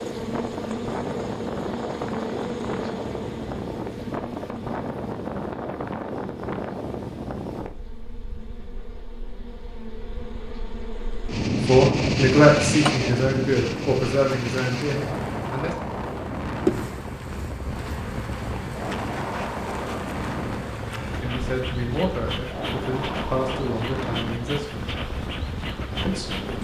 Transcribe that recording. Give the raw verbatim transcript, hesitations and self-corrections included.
four. Neglect seeking his own good or preserving his own being. And it? Can be said to be more beneficial if it has passed a longer time in existence.